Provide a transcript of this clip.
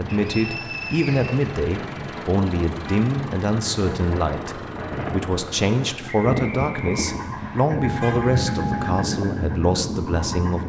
admitted, even at midday, only a dim and uncertain light, which was changed for utter darkness long before the rest of the castle had lost the blessing of